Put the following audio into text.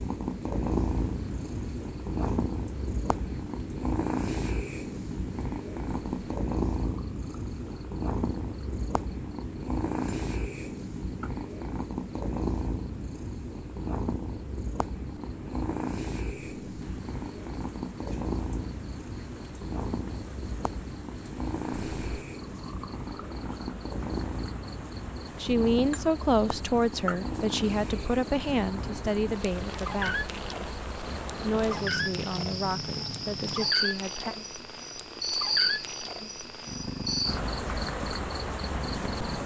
She leaned so close towards her that she had to put up a hand to steady the babe at the back. Noiselessly on the rockers that the gypsy had kept.